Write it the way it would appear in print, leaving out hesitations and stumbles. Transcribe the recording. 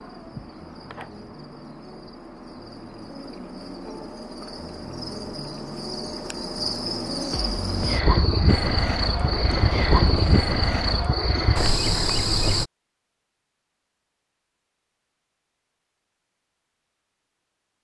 (no speech)